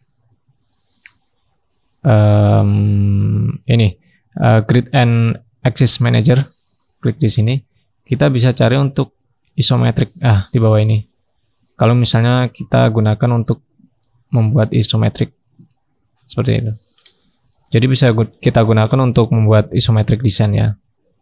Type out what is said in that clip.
Grid and Axis Manager. Klik di sini. Kita bisa cari untuk isometric. Di bawah ini. Kalau misalnya kita gunakan untuk membuat isometric seperti itu. Jadi bisa kita gunakan untuk membuat isometric design ya.